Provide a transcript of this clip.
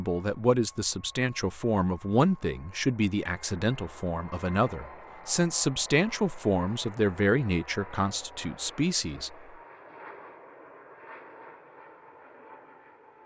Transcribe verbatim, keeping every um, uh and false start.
that what is the substantial form of one thing should be the accidental form of another, since substantial forms of their very nature constitute species.